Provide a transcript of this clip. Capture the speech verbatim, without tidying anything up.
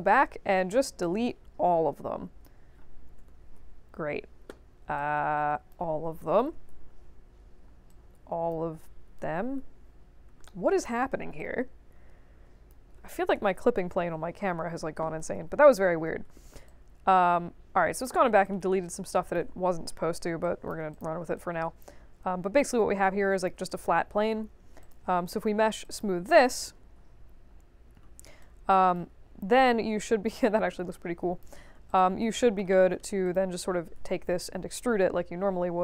back and just delete all of them. Great. Uh, all of them. All of them. What is happening here? I feel like my clipping plane on my camera has like gone insane, but that was very weird. Um, Alright, so it's gone back and deleted some stuff that it wasn't supposed to, but we're gonna run with it for now. Um, but basically what we have here is like just a flat plane. Um, so if we mesh smooth this, um, then you should be, that actually looks pretty cool. Um, you should be good to then just sort of take this and extrude it like you normally would.